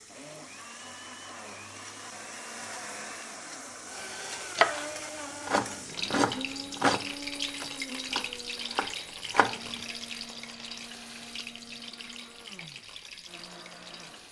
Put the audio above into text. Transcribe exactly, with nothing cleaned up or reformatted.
(no speech)